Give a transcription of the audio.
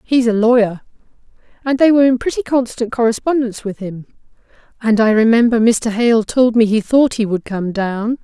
He's a lawyer, and they were in pretty constant correspondence with him. And I remember Mr. Hale told me he thought he would come down.